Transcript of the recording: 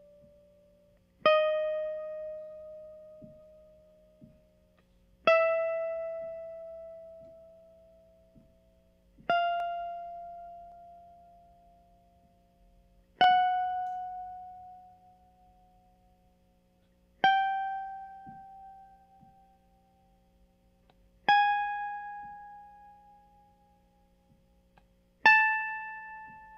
(no speech)